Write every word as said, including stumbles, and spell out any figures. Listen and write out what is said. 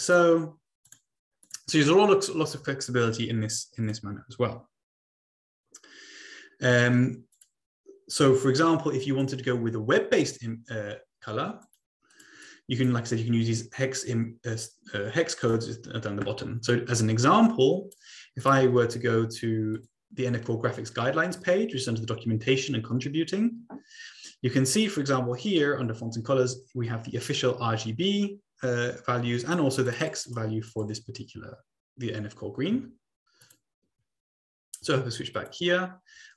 So, so there's a lot of lots of flexibility in this in this manner as well. Um, so, for example, if you wanted to go with a web-based uh, color, you can, like I said, you can use these hex in, uh, uh, hex codes down the bottom. So, as an example, if I were to go to the N F four graphics guidelines page, which is under the documentation and contributing, you can see, for example, here under fonts and colors, we have the official R G B uh, values and also the hex value for this particular, the N F Core green. So if I switch back here,